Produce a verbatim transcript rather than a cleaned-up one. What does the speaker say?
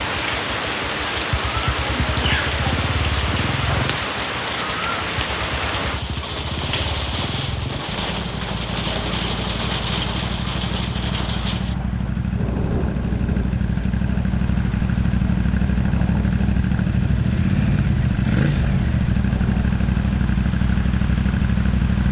(no speech)